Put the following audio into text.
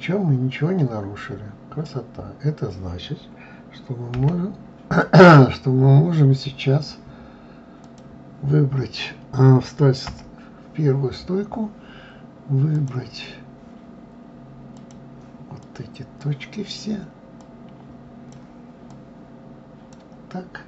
Чем мы ничего не нарушили. Красота. Это значит, что мы можем сейчас выбрать, встать в первую стойку, выбрать вот эти точки все. Так.